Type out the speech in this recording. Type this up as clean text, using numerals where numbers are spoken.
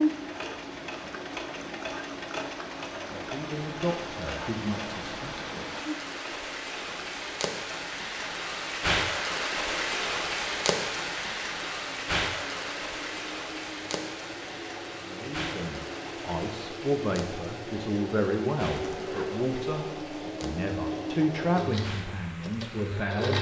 Reading Doctor did not suspect this. Ice or vapour is all very well, but water, never. Two travelling companions were Belle